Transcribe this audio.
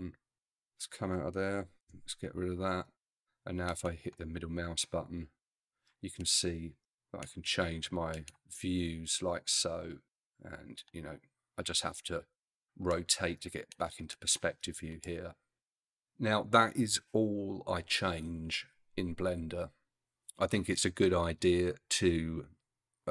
Let's come out of there. Let's get rid of that. And now if I hit the middle mouse button, you can see that I can change my views like so. And, you know, I just have to rotate to get back into perspective view here. Now, that is all I change in Blender. I think it's a good idea to